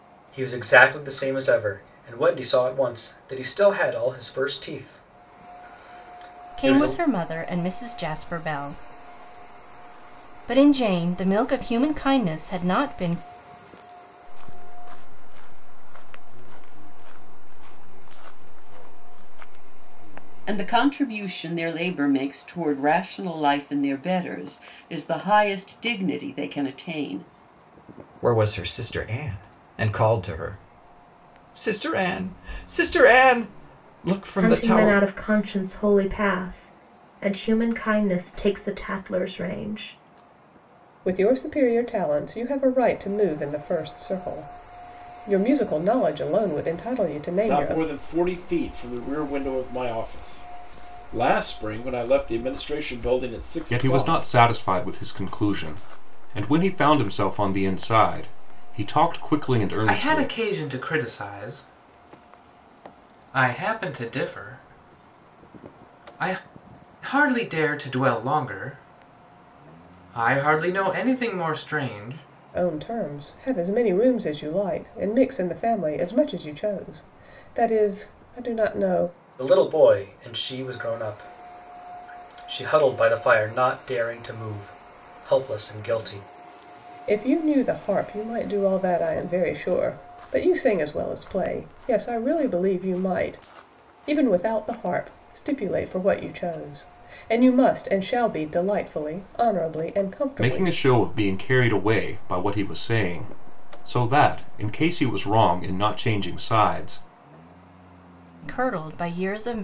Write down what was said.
He was exactly the same as ever, and Wendy saw at once that he still had all his first teeth. Came with her mother and Mrs. Jasper Bell. But in Jane the milk of human kindness had not been and the contribution their labor makes toward rational life in their betters is the highest dignity they can attain. Where was her sister Anne? And called to her, Sister Anne! Sister Anne! Look from the tower. Men out of conscience' holy path, and human kindness takes the tattler's range. With your superior talents, you have a right to move in the first circle. Your musical knowledge alone would entitle you to name your... Not more than 40 feet from the rear window of my office. Last spring, when I left the administration building at 6 o'clock... Yet he was not satisfied with his conclusion, and when he found himself on the inside, he talked quickly and earnestly. I had occasion to criticize. I happen to differ. I hardly dare to dwell longer. I hardly know anything more strange. Own terms. Have as many rooms as you like, and mix in the family as much as you chose. That is, I do not know. The little boy and she was grown up. She huddled by the fire, not daring to move, helpless and guilty. If you knew the harp, you might do all that, I am very sure. But you sing as well as play. Yes, I really believe you might. Even without the harp, stipulate for what you chose. And you must and shall be delightfully, honorably, and comfortably... Making a show of being carried away by what he was saying, so that, in case he was wrong in not changing sides... Curdled by years of